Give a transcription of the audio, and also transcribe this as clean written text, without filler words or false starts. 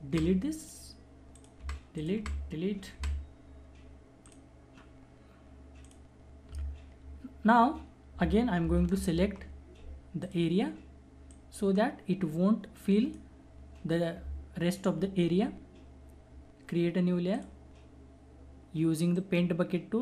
delete this, delete. Now again I'm going to select the area so that it won't fill the rest of the area. Create a new layer using the paint bucket tool.